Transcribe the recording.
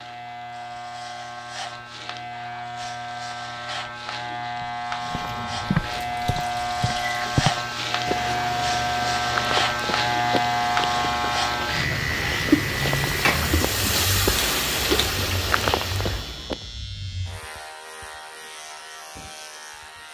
(no speech)